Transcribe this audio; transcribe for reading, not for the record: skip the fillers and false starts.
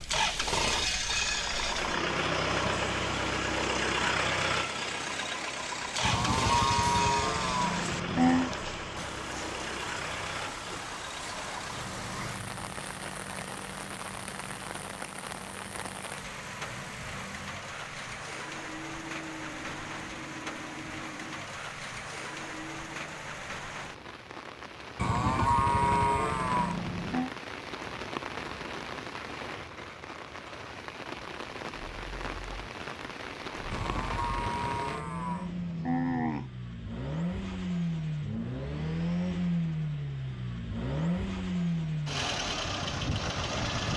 (no speech)